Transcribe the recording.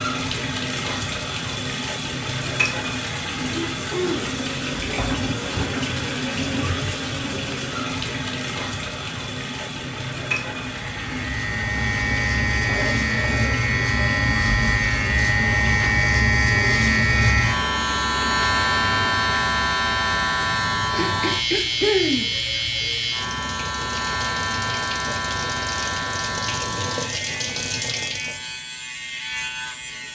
(no speech)